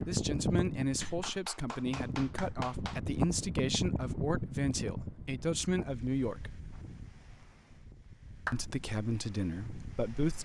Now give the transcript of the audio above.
This gentleman and his whole ship's company had been cut off at the instigation of Ort Van Til, a Dutchman of New York. Into the cabin to dinner, but Booth's